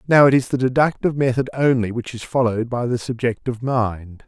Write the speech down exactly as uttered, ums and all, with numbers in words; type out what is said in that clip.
Now it is the deductive method only which is followed by the subjective mind.